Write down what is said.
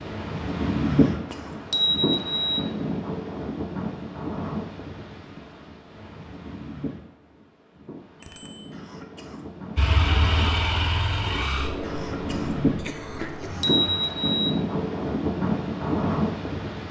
(no speech)